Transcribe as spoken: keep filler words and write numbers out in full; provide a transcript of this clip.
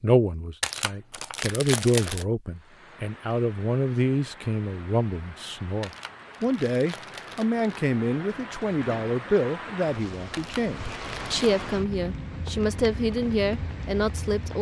No one was in sight, but other doors were open, and out of one of these came a rumbling snore. One day, a man came in with a twenty dollar bill that he wanted change. She have come here. She must have hidden here and not slipped